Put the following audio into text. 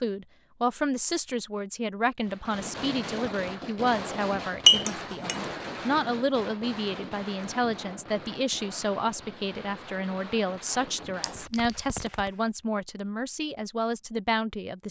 food, while from the sister's words he had reckoned upon a speedy delivery, he was, however, it must be owned, not a little alleviated by the intelligence that the issue so auspicated after an ordeal of such duress now testified once more to the mercy as well as to the bounty of the